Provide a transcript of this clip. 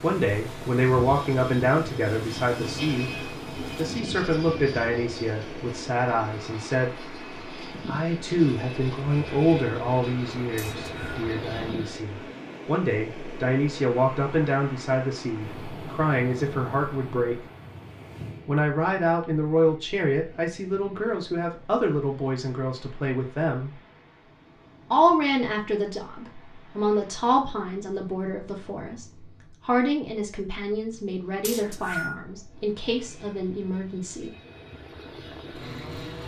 One day, when they were walking up and down together beside the sea serpent looked at Dionysia with sad eyes and said, "I too have been growing older all these years, dear Dionysia." One day, Dionysia walked up and down beside the sea, crying as if her heart would break. "When I ride out in the royal chariot, I see little girls who have other little boys and girls to play with them." All ran after the dog, among the tall pines on the border of the forest. Harding and his companions made ready their firearms in case of an emergency.